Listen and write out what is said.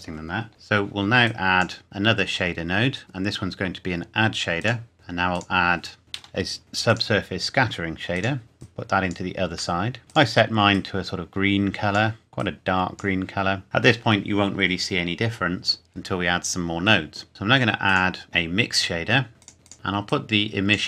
them there. So we'll now add another shader node, and this one's going to be an add shader. And now I'll add a subsurface scattering shader. Put that into the other side. I set mine to a sort of green color, quite a dark green color. At this point you won't really see any difference until we add some more nodes. So I'm now going to add a mix shader, and I'll put the emission